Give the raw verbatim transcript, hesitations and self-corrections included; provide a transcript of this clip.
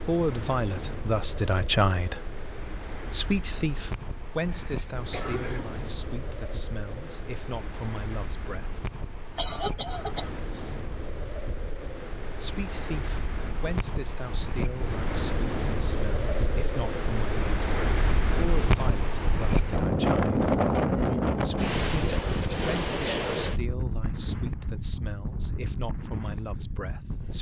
Forward violet, thus did I chide. Sweet thief, whence didst thou steal thy sweet that smells, if not from my love's breath? Sweet thief, whence didst thou steal thy sweet that smells, if not from my love's breath? Forward violet, thus did I chide. Sweet thief, whence didst thou steal thy sweet that smells, if not from my love's breath?